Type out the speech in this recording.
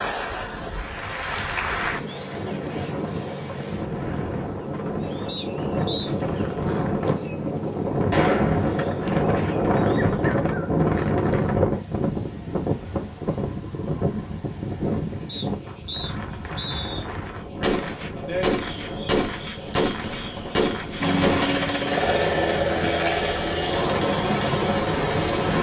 (no speech)